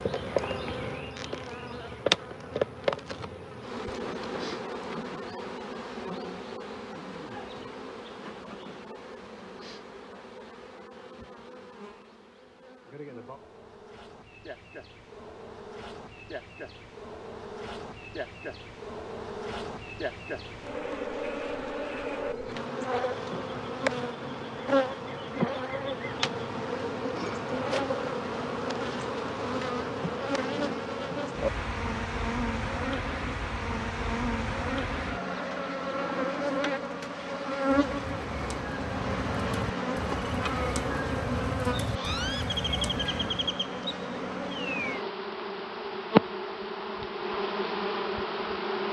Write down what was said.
Gotta get in the box. Yeah.